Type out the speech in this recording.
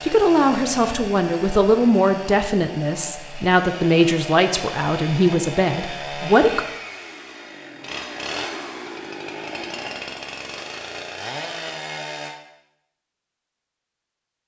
She could allow herself to wonder with a little more definiteness, now that the Major's lights were out and he was abed, what it could.